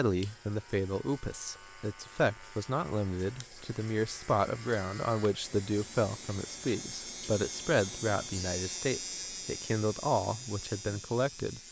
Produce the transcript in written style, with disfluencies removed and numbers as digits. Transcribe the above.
steadily than the fatal upas. Its effect was not limited to the mere spot of ground on which the dew fell from its leaves, but it spread throughout the United States. It kindled all which had been collected